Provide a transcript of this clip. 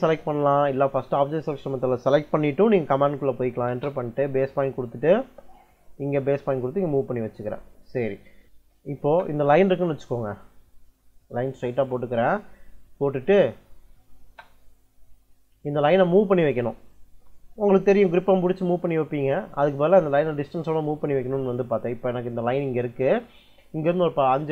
select பண்ணலாம் இல்ல first object selection மெத்தட்ல செலக்ட் பண்ணிட்டு நீங்க கமாண்ட் குள்ள போய்க்கலாம் என்டர் பண்ணிட்டு பேஸ் பாயிண்ட் கொடுத்துட்டு இங்க பேஸ் பாயிண்ட் கொடுத்து இங்க மூவ் பண்ணி வெச்சுக்கிறேன் சரி இப்போ இந்த லைன் இருக்குன்னு வெச்சுக்கோங்க லைன் ஸ்ட்ரைட்டா போட்டுக்கறேன் போட்டுட்டு இந்த லைனை மூவ் பண்ணி வைக்கணும் உங்களுக்கு தெரியும் grip பிடிச்சு மூவ் பண்ணி வைப்பீங்க அதுக்கு பதிலா இந்த லைனை டிஸ்டன்ஸோட மூவ் பண்ணி வைக்கணும்னு வந்து பார்த்தா இப்போ எனக்கு இந்த லைன் இங்க இருக்கு இங்க இருந்து ஒரு 5